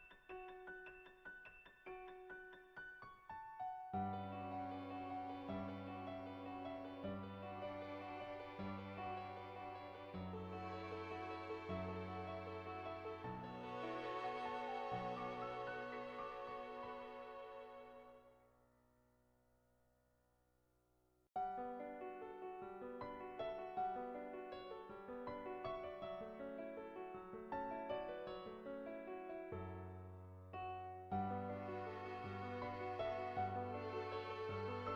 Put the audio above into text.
(no speech)